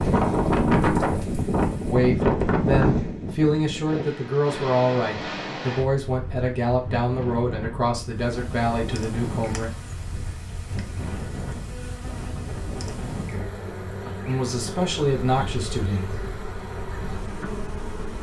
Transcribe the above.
Wait. Then, feeling assured that the girls were all right, the boys went at a gallop down the road and across the desert valley to the Newcomb. And was especially obnoxious to him.